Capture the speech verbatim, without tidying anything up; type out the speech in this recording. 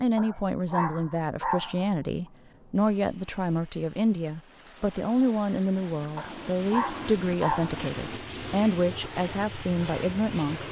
in any point resembling that of Christianity, nor yet the Trimurti of India, but the only one in the New World, the least degree authenticated, and which, as half seen by ignorant monks,